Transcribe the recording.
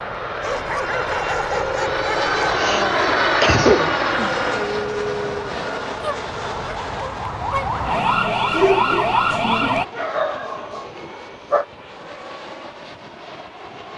(no speech)